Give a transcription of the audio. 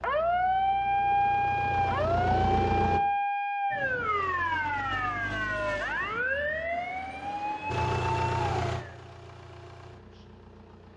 (no speech)